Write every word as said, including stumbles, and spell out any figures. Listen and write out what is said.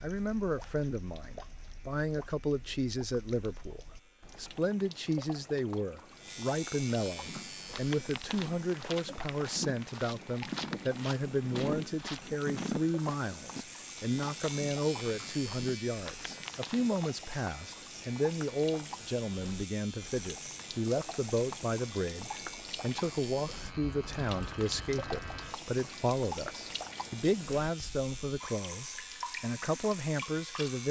I remember a friend of mine buying a couple of cheeses at Liverpool. Splendid cheeses they were, ripe and mellow, and with a two hundred horsepower scent about them that might have been warranted to carry three miles and knock a man over at two hundred yards. A few moments passed, and then the old gentleman began to fidget. He left the boat by the bridge and took a walk through the town to escape it, but it followed us. A big Gladstone for the clothes, and a couple of hampers for the